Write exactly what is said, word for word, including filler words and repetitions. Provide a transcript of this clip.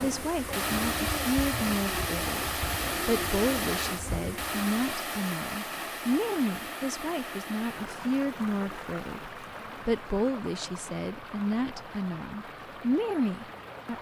His wife was not a few miles away, but boldly she said, "Not a man." Nay, his wife was not afeard nor afraid, but boldly she said, "Not anon." Mary,